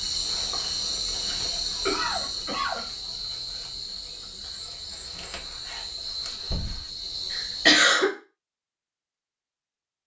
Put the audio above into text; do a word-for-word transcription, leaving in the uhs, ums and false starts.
(no speech)